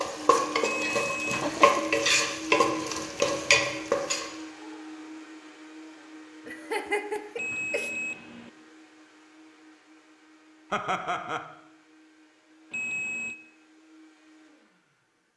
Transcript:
Ha ha ha ha!